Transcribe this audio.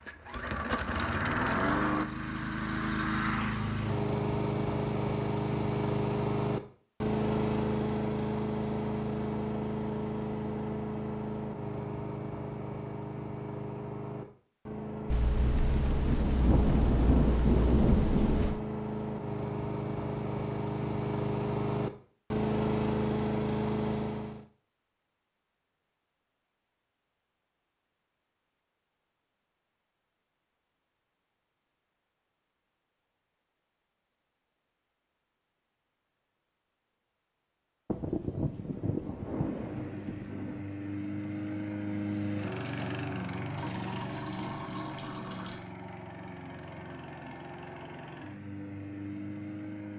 (no speech)